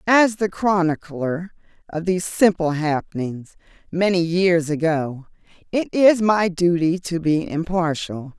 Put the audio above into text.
As the chronicler of these simple happenings many years ago, it is my duty to be impartial